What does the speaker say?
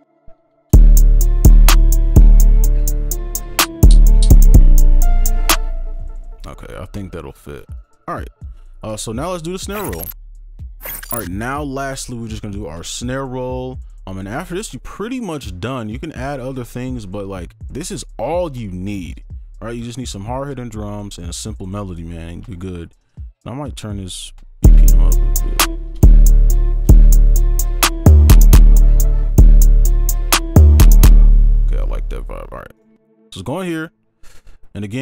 Okay, I think that'll fit. All right, so now let's do the snare roll. All right, now lastly, we're just gonna do our snare roll. And after this, you're pretty much done. You can add other things, but like this is all you need. All right, you just need some hard hitting drums and a simple melody, man. You're good. I might turn this BPM up a bit. Okay, I like that vibe. All right, so let's go in here, and again,